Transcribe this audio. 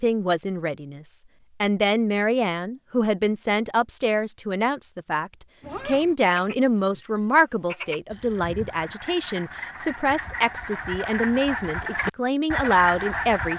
everything was in readiness. And then Marianne, who had been sent upstairs to announce the fact, came down in a most remarkable state of delighted agitation, suppressed ecstasy, and amazement, exclaiming aloud in every